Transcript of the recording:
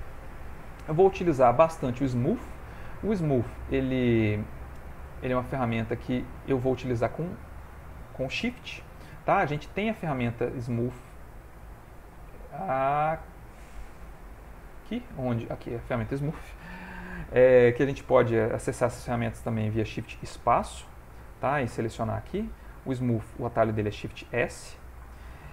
Eu vou utilizar bastante o Smooth. O Smooth, ele é uma ferramenta que eu vou utilizar com Shift. Tá? A gente tem a ferramenta Smooth aqui, aqui é a ferramenta Smooth, que a gente pode acessar essas ferramentas também via Shift espaço, tá? E selecionar aqui. O Smooth, o atalho dele é Shift S.